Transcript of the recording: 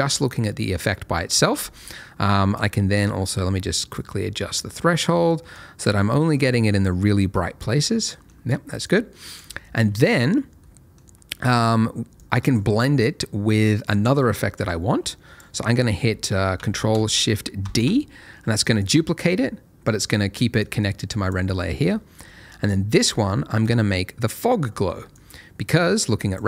just looking at the effect by itself. I can then also, let me just quickly adjust the threshold so that I'm only getting it in the really bright places. Yep, that's good. And then I can blend it with another effect that I want. So I'm going to hit Control-Shift-D, and that's going to duplicate it, but it's going to keep it connected to my render layer here. And then this one, I'm going to make the fog glow, because looking at